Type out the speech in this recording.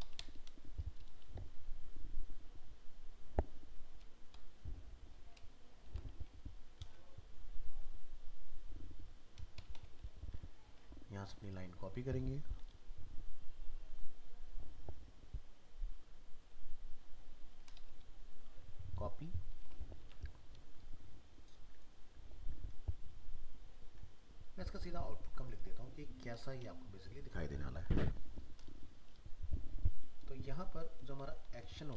यहाँ से अपनी लाइन कॉपी करेंगे, कॉपी, मैं इसका सीधा आउटपुट कम लिख देता हूँ कि कैसा ही आपको बेसिकली दिखाई देने वाला है। तो यहाँ पर जो हमारा एक्शन